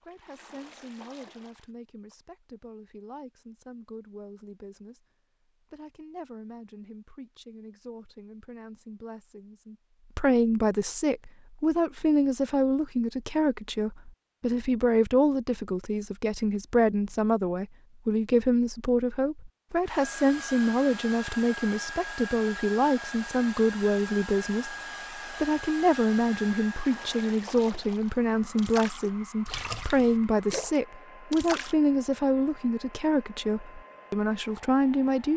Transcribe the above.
Fred has sense and knowledge enough to make him respectable if he likes in some good worldly business, but I can never imagine him preaching and exhorting and pronouncing blessings and praying by the sick without feeling as if I were looking at a caricature. But if he braved all the difficulties of getting his bread in some other way, will you give him the support of hope? Fred has sense and knowledge enough to make him respectable if he likes in some good worldly business, but I can never imagine him preaching and exhorting and pronouncing blessings and praying by the sick without feeling as if I were looking at a caricature. And I shall try and do my duty.